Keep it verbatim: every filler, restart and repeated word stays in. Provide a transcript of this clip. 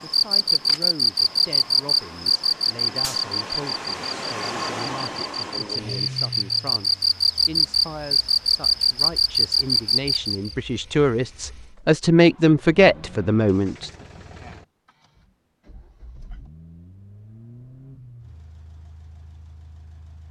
The sight of rows of dead robins laid out on poultry tables in the markets of Italy and southern France inspires such righteous indignation in British tourists as to make them forget for the moment